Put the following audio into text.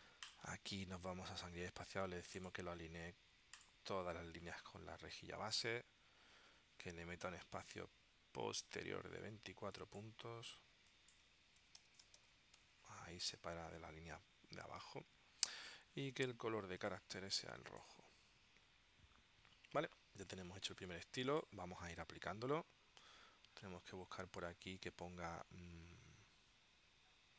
Aquí nos vamos a sangría espacial, le decimos que lo alinee todas las líneas con la rejilla base, que le meta un espacio posterior de 24 puntos. Ahí separa de la línea de abajo. Y que el color de caracteres sea el rojo. Vale, ya tenemos hecho el primer estilo. Vamos a ir aplicándolo. Tenemos que buscar por aquí que ponga